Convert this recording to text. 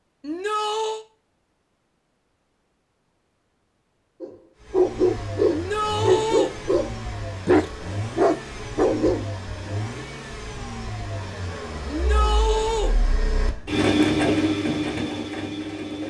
No! No! No!